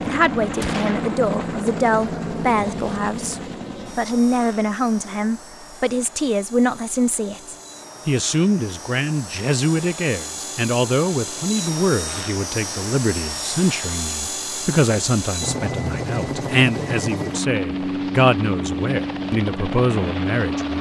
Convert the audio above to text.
had waited for him at the door of the dull, bare little house, that had never been a home to him, but his tears would not let him see it. He assumed his grand Jesuitic airs, and although with honeyed words he would take the liberty of censuring me, because I sometimes spent a night out, and, as he would say, God knows where, in the proposal of marriage